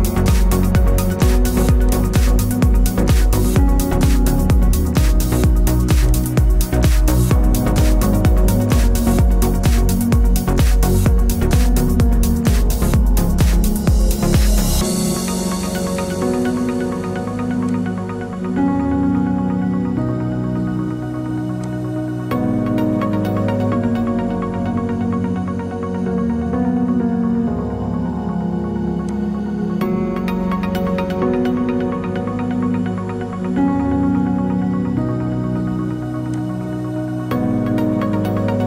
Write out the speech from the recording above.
(no speech)